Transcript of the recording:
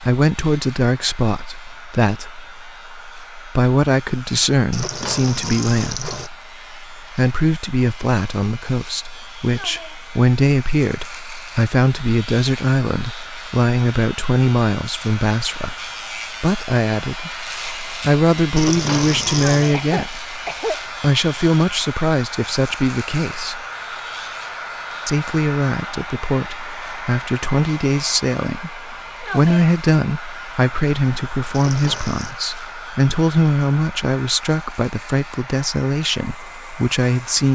I went towards a dark spot that, by what I could discern, seemed to be land, and proved to be a flat on the coast, which, when day appeared, I found to be a desert island lying about 20 miles from Basra. But, I added, I rather believe you wish to marry again. I shall feel much surprised if such be the case. Safely arrived at the port after 20 days' sailing. When I had done, I prayed him to perform his promise, and told him how much I was struck by the frightful desolation which I had seen